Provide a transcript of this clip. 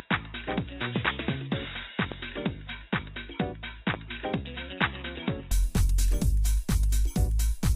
(no speech)